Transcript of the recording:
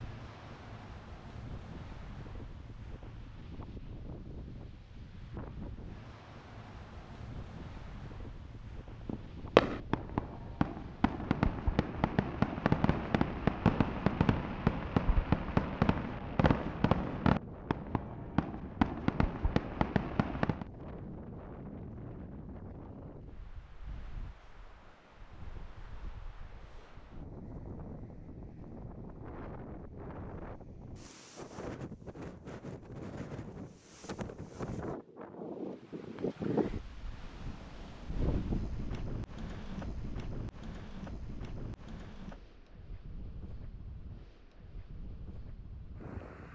(no speech)